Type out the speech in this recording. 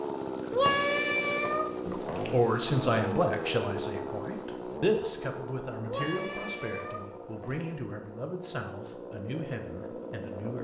Or, since I am black, shall I say white? This, coupled with our material prosperity, will bring into our beloved South a new heaven and a new earth.